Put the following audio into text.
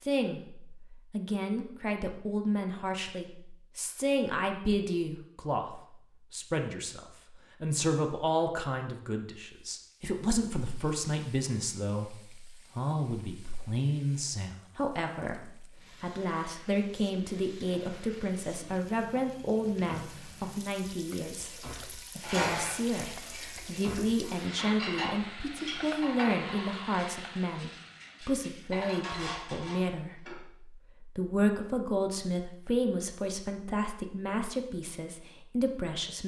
Sing! Again cried the old man harshly. Sing, I bid you. Cloth, spread yourself, and serve up all kind of good dishes. If it wasn't for the first night business, though, all would be plain salmon. However, at last there came to the aid of the princess a reverend old man of 90 years, a famous seer, deeply and gently and pitifully learned in the hearts of men, was a very beautiful mirror. The work of a goldsmith famous for his fantastic masterpieces in the precious